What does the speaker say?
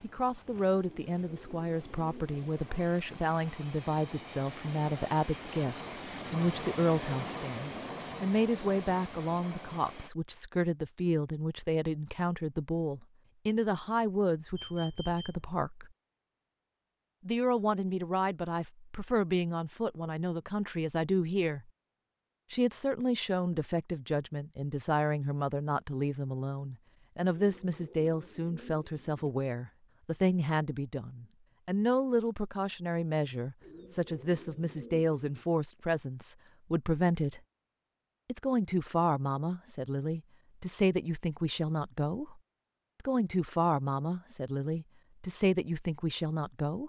He crossed the road at the end of the squire's property, where the parish of Allington divides itself from that of Abbot's Guest, in which the earl's house stands, and made his way back along the copse which skirted the field in which they had encountered the bull, into the high woods which were at the back of the park. "The earl wanted me to ride, but I prefer being on foot when I know the country as I do here." She had certainly shown defective judgment in desiring her mother not to leave them alone, and of this Mrs. Dale soon felt herself aware. The thing had to be done, and no little precautionary measure, such as this of Mrs. Dale's enforced presence, would prevent it. "It's going too far, mamma," said Lily, "to say that you think we shall not go." "It's going too far, mamma," said Lily, "to say that you think we shall not go."